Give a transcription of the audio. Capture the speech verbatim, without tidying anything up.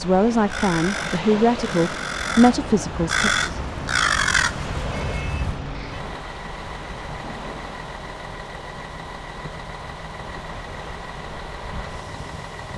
as well as I can the heretical, metaphysical texts.